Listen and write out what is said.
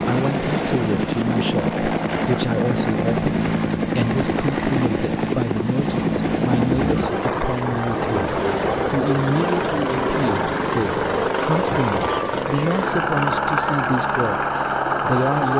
I went afterward to my shop, which I also opened, and was complimented by the merchants, my neighbors, upon my return, who immediately appeared, saying, "Husband, we are surprised to see these pearls. They are